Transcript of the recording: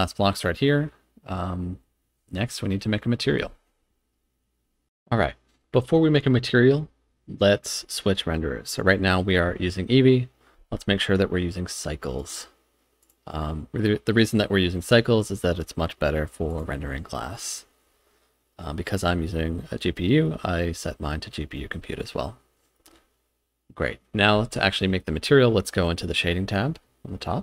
Last block's right here. Next, we need to make a material. All right, before we make a material, let's switch renderers. So right now we are using Eevee. Let's make sure that we're using cycles. The reason that we're using cycles is that it's much better for rendering glass. Because I'm using a GPU, I set mine to GPU compute as well. Great. Now to actually make the material, let's go into the shading tab on the top.